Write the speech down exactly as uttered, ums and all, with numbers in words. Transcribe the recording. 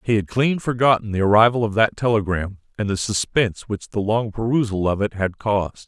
He had clean forgotten the arrival of that telegram and the suspense which the long perusal of it had caused.